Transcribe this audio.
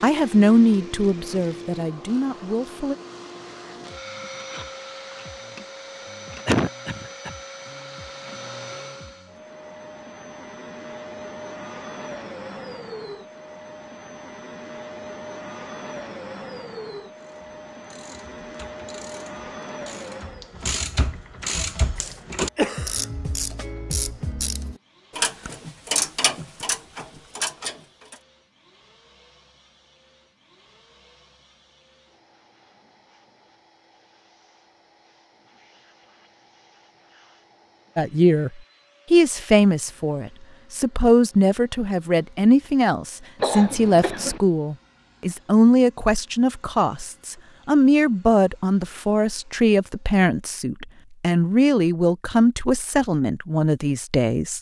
I have no need to observe that I do not willfully... that year. He is famous for it, supposed never to have read anything else since he left school. Is only a question of costs, a mere bud on the forest tree of the parents' suit, and really will come to a settlement one of these days.